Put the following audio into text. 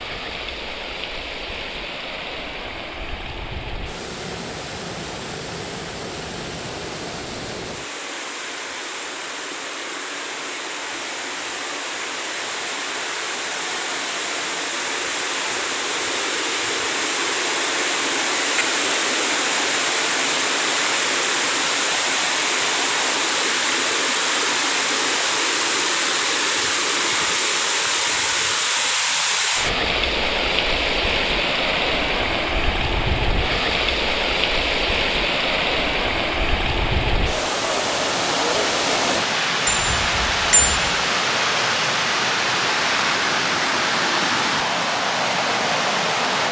(no speech)